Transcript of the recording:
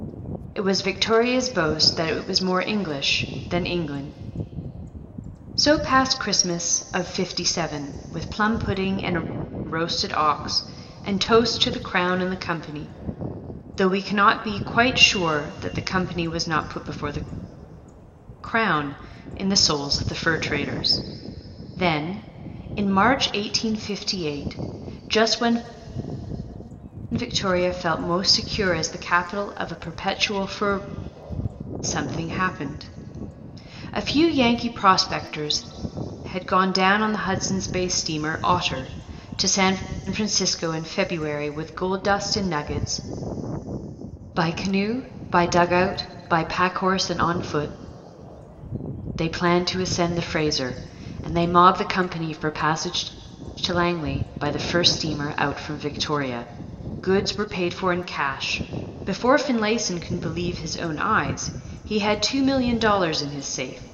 It was Victoria's boast that it was more English than England. So passed Christmas of '57, with plum pudding and a roasted ox, and toast to the crown and the company, though we cannot be quite sure that the company was not put before the crown in the souls of the fur traders. Then, in March 1858, just when Victoria felt most secure as the capital of a perpetual fur, something happened. A few Yankee prospectors had gone down on the Hudson's Bay steamer Otter to San Francisco in February with gold dust and nuggets, by canoe, by dugout, by pack horse, and on foot. They planned to ascend the Fraser, and they mobbed the company for passage to Langley by the first steamer out from Victoria. Goods were paid for in cash. Before Finlayson could believe his own eyes, he had $2 million in his safe.